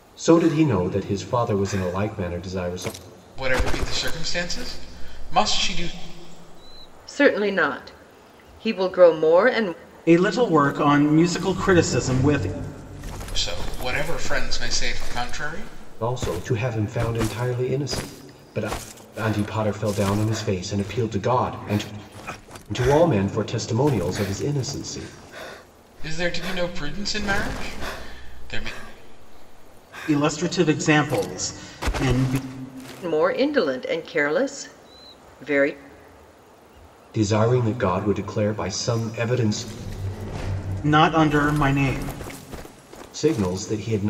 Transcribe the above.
So did he know that his father was in a like manner desirous of... Whatever be the circumstances? Must she do... Certainly not. He will grow more and... A little work on musical criticism with... So, whatever friends may say to the contrary? Also, to have him found entirely innocent. But Antipater fell down on his face and appealed to God and to all men for testimonials of his innocency. Is there to be no prudence in marriage? There may... Illustrative examples, and... More indolent and careless. Very... Desiring that God would declare by some evidence... Not under my name. Signals that he had not...